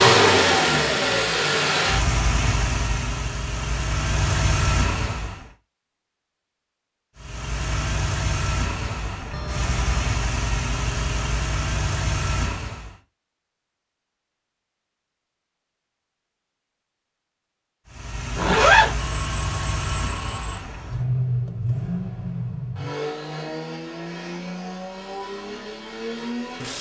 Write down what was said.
(no speech)